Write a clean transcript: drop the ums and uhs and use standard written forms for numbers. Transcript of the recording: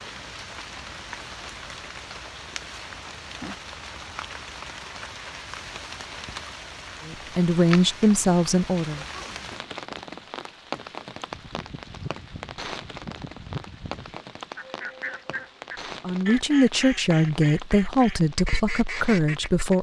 and ranged themselves in order. On reaching the churchyard gate, they halted to pluck up courage before